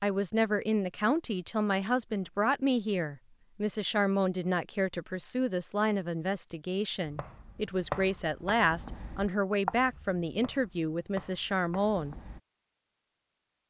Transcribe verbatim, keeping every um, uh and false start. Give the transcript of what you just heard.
I was never in the county till my husband brought me here." Missus Charmon did not care to pursue this line of investigation. It was Grace at last, on her way back from the interview with Missus Charmon.